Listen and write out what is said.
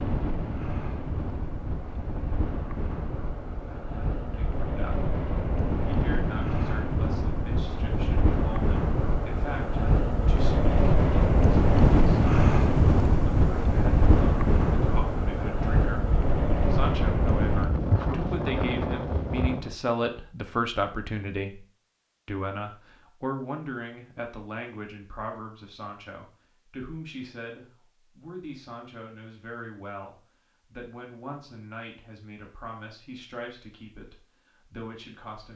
Sell it the first opportunity, duenna, or wondering at the language and proverbs of Sancho, to whom she said, "Worthy Sancho knows very well that when once a knight has made a promise, he strives to keep it, though it should cost him